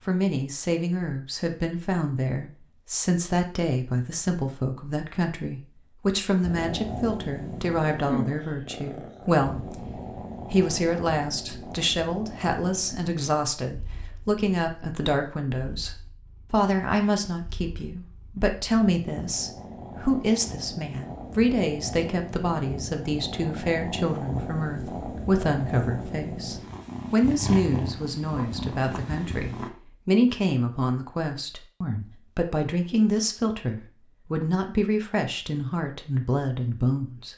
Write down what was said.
for many saving herbs have been found there since that day by the simple folk of that country, which from the magic philtre derived all their virtue. Well, he was here at last, dishevelled, hatless, and exhausted, looking up at the dark windows. "Father, I must not keep you, but tell me this. Who is this man?" 3 days they kept the bodies of these 2 fair children from earth, with uncovered face. When this news was noised about the country, many came upon the quest, but by drinking this philtre would not be refreshed in heart and blood and bones.